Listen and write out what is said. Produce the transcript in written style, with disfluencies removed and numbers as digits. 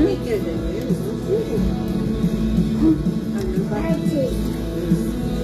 (no speech)